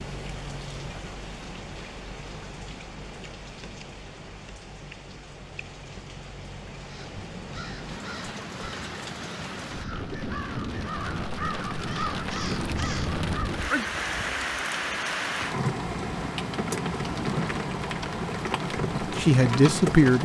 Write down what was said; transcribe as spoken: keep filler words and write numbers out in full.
She had disappeared